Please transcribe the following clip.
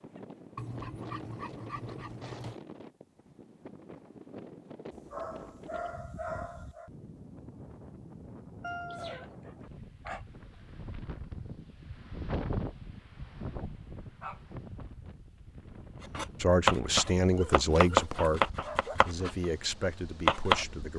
Sergeant was standing with his legs apart, as if he expected to be pushed to the ground.